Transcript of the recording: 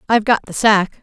I've got the sack.